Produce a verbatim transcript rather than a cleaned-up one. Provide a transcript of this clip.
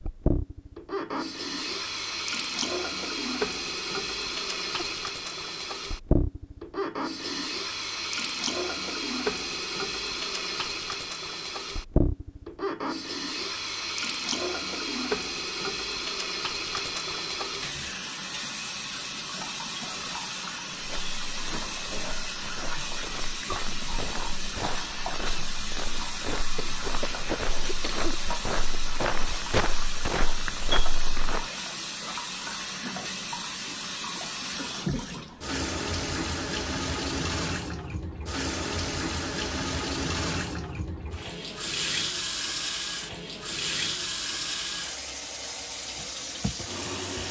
(no speech)